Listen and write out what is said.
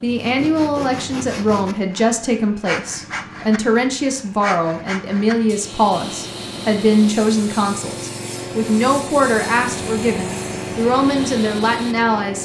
The annual elections at Rome had just taken place, and Terentius Varro and Aemilius Paulus had been chosen consuls. With no quarter asked or given, the Romans and their Latin allies